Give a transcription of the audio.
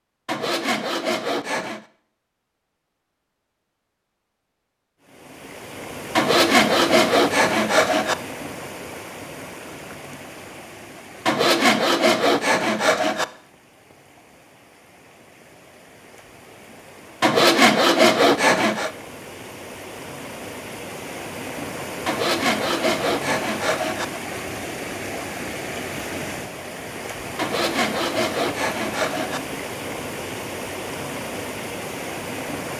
(no speech)